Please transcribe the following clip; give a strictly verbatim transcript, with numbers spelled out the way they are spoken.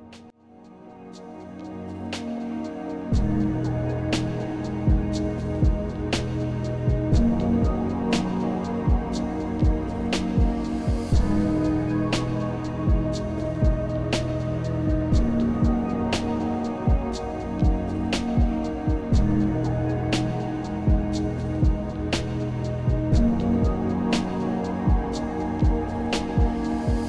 (no speech)